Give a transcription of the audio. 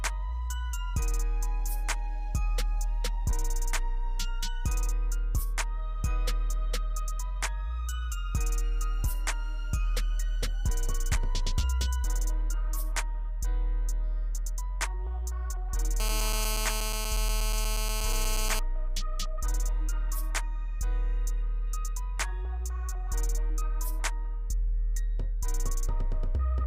(no speech)